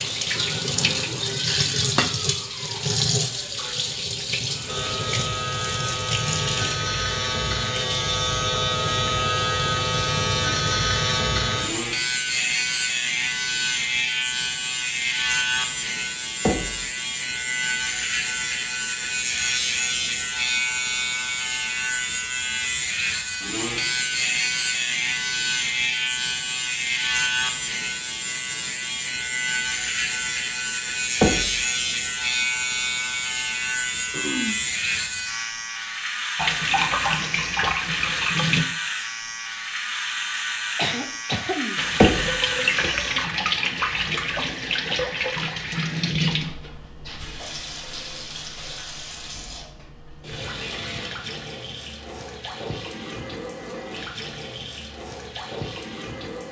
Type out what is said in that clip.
(no speech)